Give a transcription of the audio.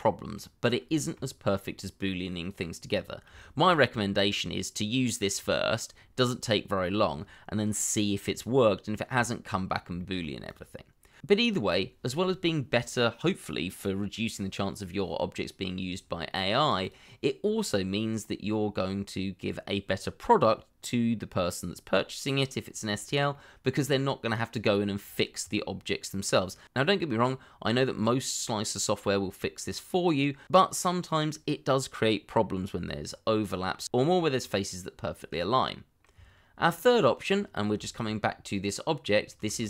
problems, but it isn't as perfect as booleaning things together. My recommendation is to use this first, it doesn't take very long, and then see if it's worked, and if it hasn't, come back and boolean everything. But either way, as well as being better, hopefully, for reducing the chance of your objects being used by AI, it also means that you're going to give a better product to the person that's purchasing it, if it's an STL, because they're not going to have to go in and fix the objects themselves. Now, don't get me wrong, I know that most slicer software will fix this for you, but sometimes it does create problems when there's overlaps, or more where there's faces that perfectly align. Our third option, and we're just coming back to this object, this is